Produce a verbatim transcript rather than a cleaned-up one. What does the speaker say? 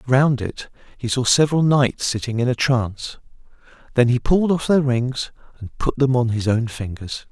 Round it he saw several knights sitting in a trance. Then he pulled off their rings and put them on his own fingers.